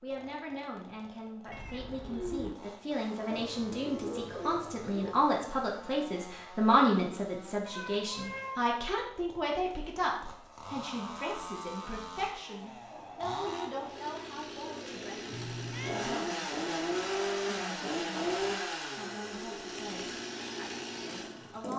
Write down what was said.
We have never known, and can but faintly conceive, the feelings of a nation doomed to see constantly in all its public places the monuments of its subjugation. I can't think where they pick it up. And she dresses in perfection. No, you don't know how well she dresses. I don't know what to say.